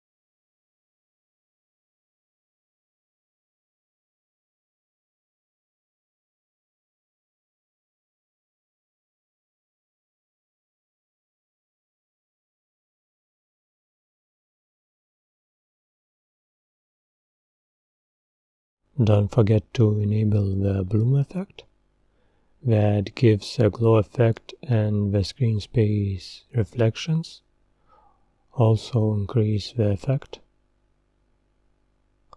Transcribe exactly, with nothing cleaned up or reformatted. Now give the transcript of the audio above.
Don't forget to enable the bloom effect, that gives a glow effect and the screen space reflections also increase the effect.